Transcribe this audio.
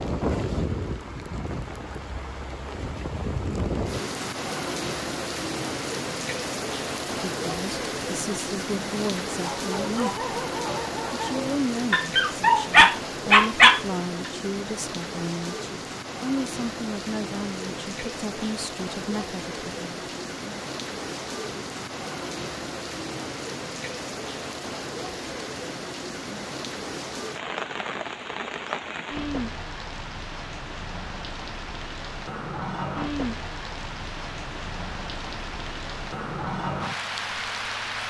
This is the good voice after you. But you will know my position. Only to fly which you discover in which only something of no value which you picked up in the street of Mecca together.